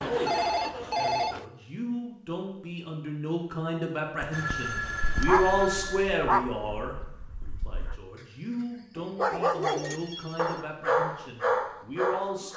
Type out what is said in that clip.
You don't be under no kind of apprehension. We're all square, we are, replied George. You don't be under no kind of apprehension. We're all